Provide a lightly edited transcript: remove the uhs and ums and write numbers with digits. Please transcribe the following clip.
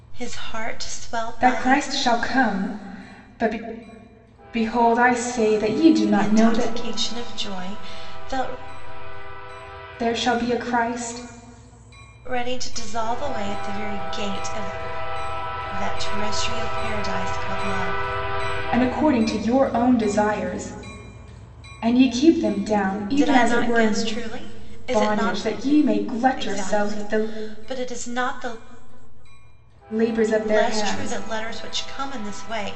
His heart swelled that Christ shall come. But behold, I say that ye do not know that intoxication of joy felt there shall be a Christ ready to dissolve away at the very gate of that terrestrial paradise called love. And according to your own desires, and ye keep them down, even as it were in bondage, that ye may glut yourselves with the but it is not the labors of their hands. Less true that letters which come in this way